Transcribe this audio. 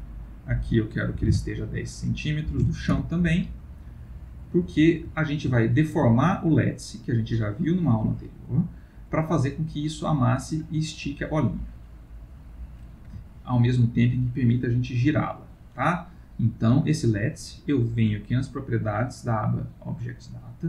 Aqui eu quero que ele esteja a 10 centímetros do chão também, porque a gente vai deformar o létice, que a gente já viu numa aula anterior, para fazer com que isso amasse e estique a bolinha, ao mesmo tempo que permita a gente girá-la, tá? Então, esse létice, eu venho aqui nas propriedades da aba Object Data,